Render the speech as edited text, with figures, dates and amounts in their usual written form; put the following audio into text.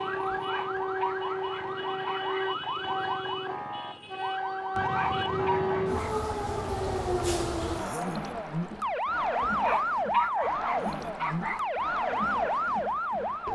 (no speech)